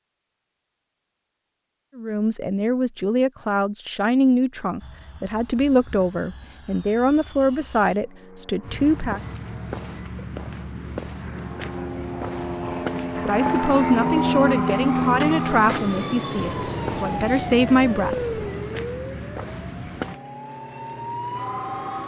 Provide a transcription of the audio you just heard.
Rooms, and there was Julia Cloud's shining new trunk that had to be looked over, and there on the floor beside it stood 2 packs. But I suppose nothing short of getting caught in a trap will make you see it, so I'd better save my breath.